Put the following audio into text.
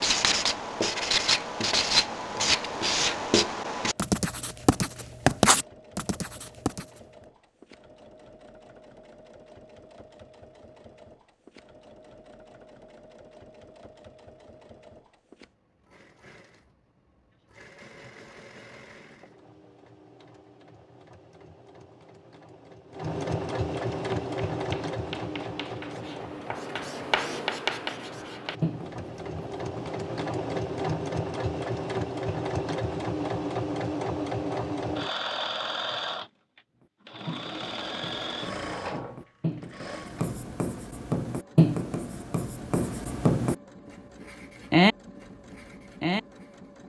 (no speech)